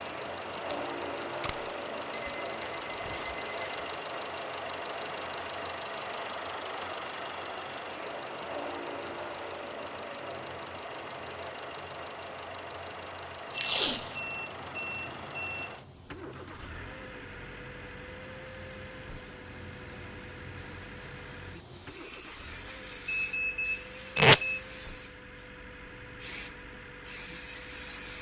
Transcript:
(no speech)